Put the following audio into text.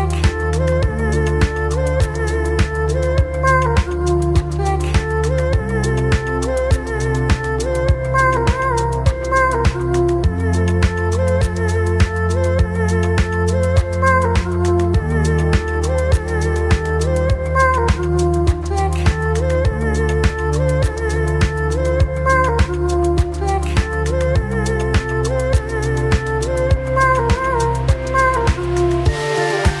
(no speech)